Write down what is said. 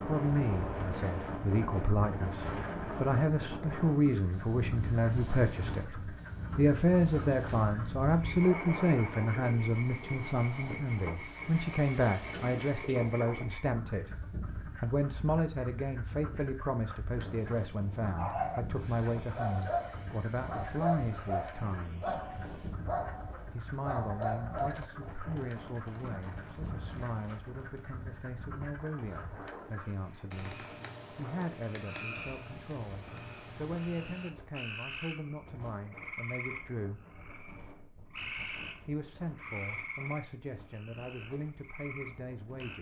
"Pardon me," I said, with equal politeness, "but I have a special reason for wishing to know who purchased it. The affairs of their clients are absolutely safe in the hands of Mitchell, Sons and Candy." When she came back, I addressed the envelope and stamped it, and when Smollett had again faithfully promised to post the address when found, I took my way to home. "What about the flies these times?" He smiled on me in quite a superior sort of way, such a smile as would have become the face of Malvolio, as he answered me. He had evidently self-control, so when the attendants came, I told them not to mind, and they withdrew. He was sent for on my suggestion that I was willing to pay his day's wages